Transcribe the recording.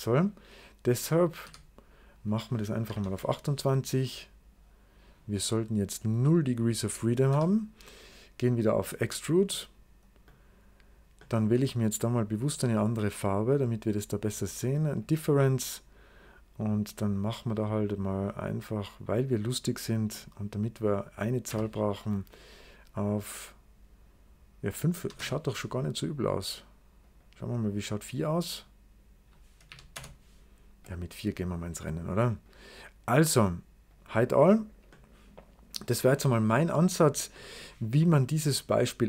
So, deshalb machen wir das einfach mal auf 28. Wir sollten jetzt 0 Degrees of Freedom haben. Gehen wieder auf Extrude. Dann wähle ich mir jetzt da mal bewusst eine andere Farbe, damit wir das da besser sehen. Difference. Und dann machen wir da halt mal einfach, weil wir lustig sind und damit wir eine Zahl brauchen, auf ja, 5 schaut doch schon gar nicht so übel aus. Schauen wir mal, wie schaut 4 aus? Ja, mit 4 gehen wir mal ins Rennen, oder? Also, hide all. Das wäre jetzt einmal mein Ansatz, wie man dieses Beispiel